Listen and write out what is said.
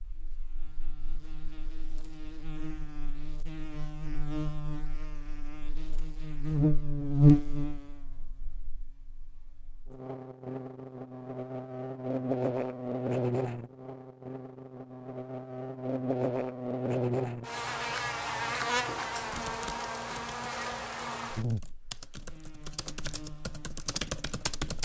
(no speech)